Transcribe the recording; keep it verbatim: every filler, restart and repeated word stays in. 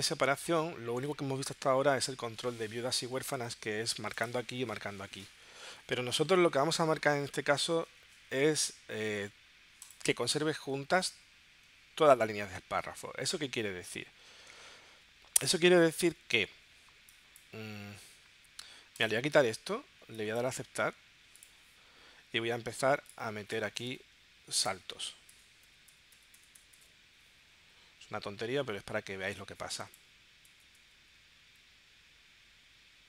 separación, lo único que hemos visto hasta ahora es el control de viudas y huérfanas, que es marcando aquí y marcando aquí. Pero nosotros lo que vamos a marcar en este caso es eh, que conserve juntas todas las líneas del párrafo. ¿Eso qué quiere decir? Eso quiere decir que mmm, me voy a quitar esto, le voy a dar a aceptar y voy a empezar a meter aquí saltos. Es una tontería, pero es para que veáis lo que pasa.